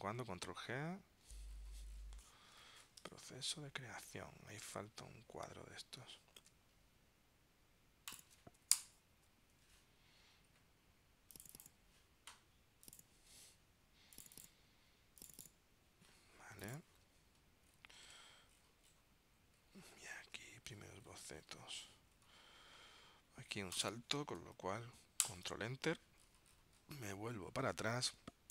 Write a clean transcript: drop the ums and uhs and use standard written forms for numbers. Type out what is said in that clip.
cuando control G, proceso de creación, ahí falta un cuadro de estos. Vale. Y aquí primeros bocetos. Aquí un salto, con lo cual control enter, me vuelvo para atrás